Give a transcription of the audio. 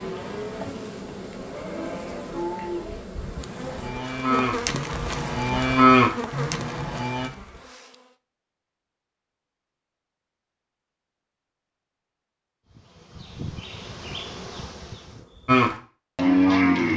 (no speech)